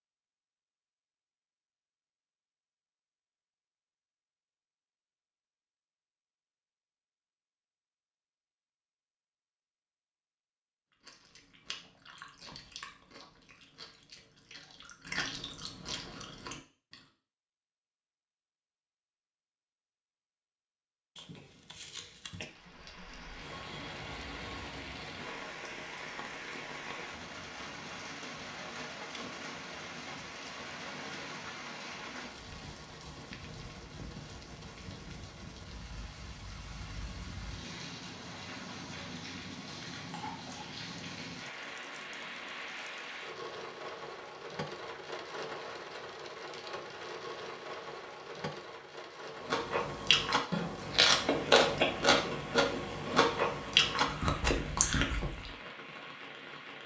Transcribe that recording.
(no speech)